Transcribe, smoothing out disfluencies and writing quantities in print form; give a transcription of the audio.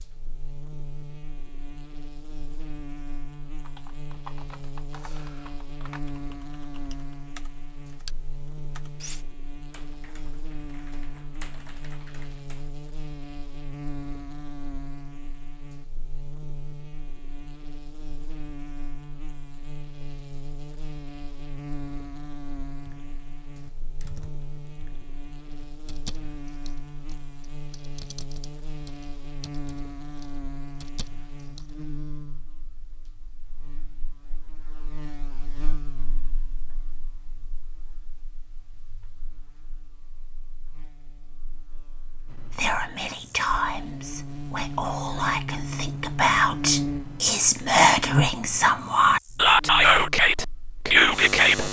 There are many times where all I can think about is murdering someone.